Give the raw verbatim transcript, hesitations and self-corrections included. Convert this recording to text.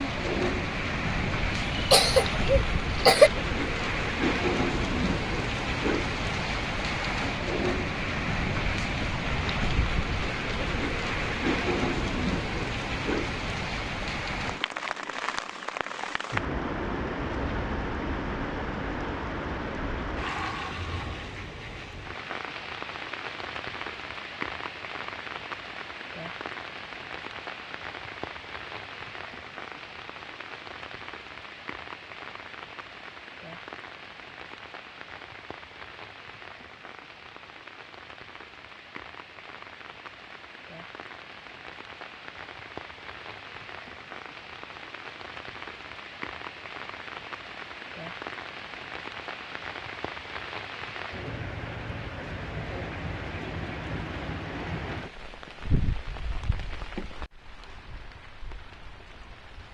(no speech)